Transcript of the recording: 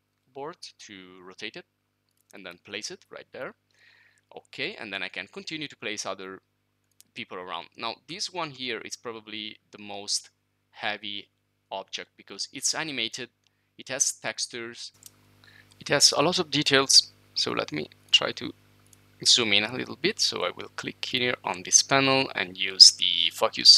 board to rotate it and then place it right there. Okay, and then I can continue to place other people around. Now this one here is probably the most heavy object because it's animated, it has textures, it has a lot of details. So let me try to zoom in a little bit. So I will click here on this panel and use the focus